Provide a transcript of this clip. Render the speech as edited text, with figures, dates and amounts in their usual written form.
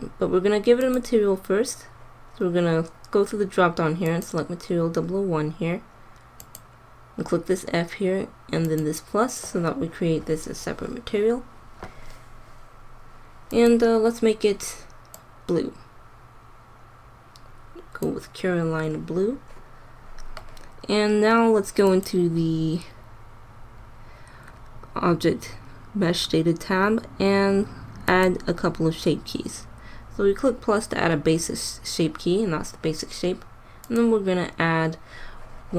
but we're going to give it a material first. So we're going to go to the drop down here and select material 001 here. And click this F here and then this plus so that we create this as separate material. And let's make it blue. Go with Carolina blue. And now let's go into the object mesh data tab and add a couple of shape keys. So we click plus to add a basic shape key, and that's the basic shape. And then we're going to add